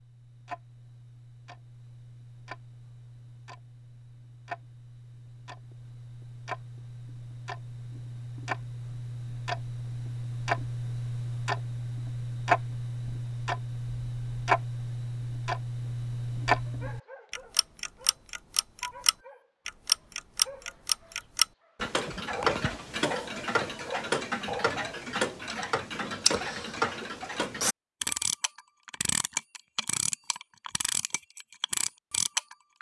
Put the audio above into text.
(no speech)